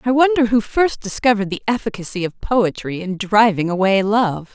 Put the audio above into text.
I wonder who first discovered the efficacy of poetry in driving away love.